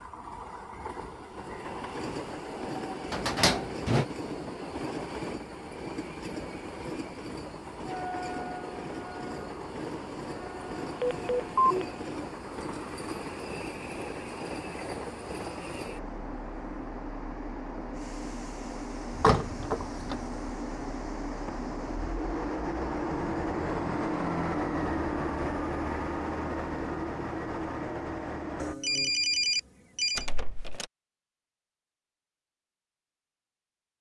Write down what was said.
(no speech)